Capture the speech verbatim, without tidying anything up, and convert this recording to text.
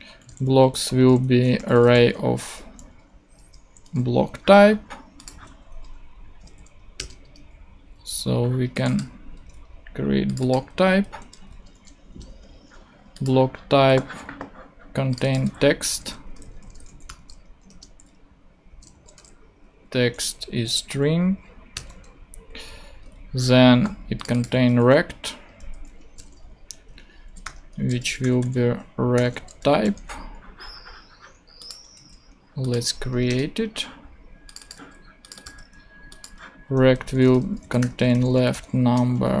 Blocks will be array of block type. So we can create block type. Block type contain text. Text is string. Then it contain rect, which will be rect type. Let's create it. Rect will contain left number